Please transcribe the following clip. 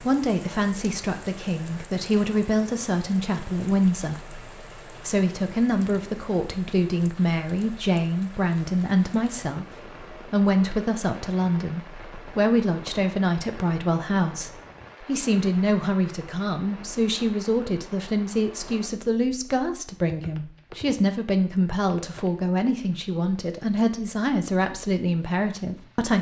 One day the fancy struck the king that he would rebuild a certain chapel at Windsor. So he took a number of the court, including Mary, Jane, Brandon, and myself, and went with us up to London, where we lodged overnight at Bridewell House. He seemed in no hurry to come, so she resorted to the flimsy excuse of the loose girths to bring him. She has never been compelled to forego anything she wanted, and her desires are absolutely imperative. But I